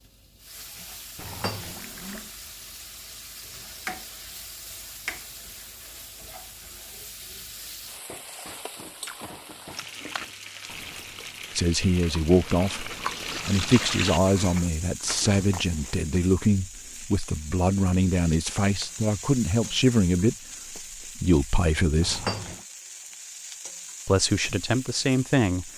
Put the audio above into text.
Says here as he walked off, and he fixed his eyes on me, that savage and deadly looking, with the blood running down his face, that I couldn't help shivering a bit. You'll pay for this. Lest who should attempt the same thing